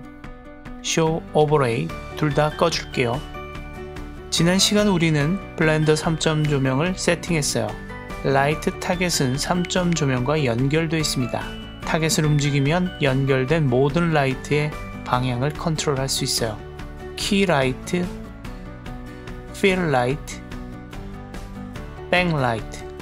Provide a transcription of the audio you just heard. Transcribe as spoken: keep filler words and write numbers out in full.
쇼, 오버레이 둘 다 꺼줄게요. 지난 시간 우리는 블렌더 삼 점 조명을 세팅했어요. 라이트 타겟은 삼 점 조명과 연결되어 있습니다. 타겟을 움직이면 연결된 모든 라이트의 방향을 컨트롤할 수 있어요. 키 라이트, 필 라이트, 백 라이트,